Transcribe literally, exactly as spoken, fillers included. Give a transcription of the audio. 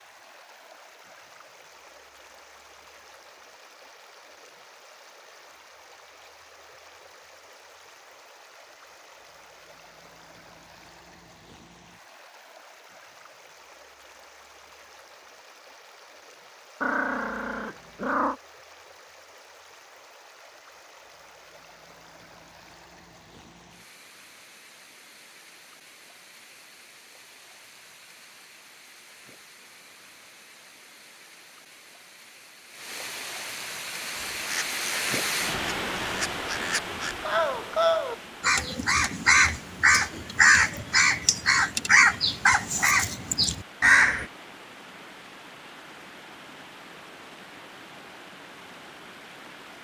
(no speech)